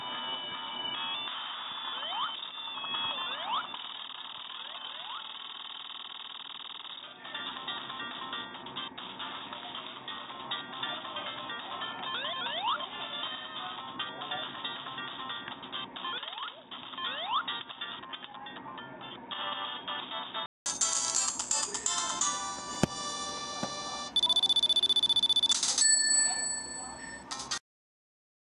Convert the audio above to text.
(no speech)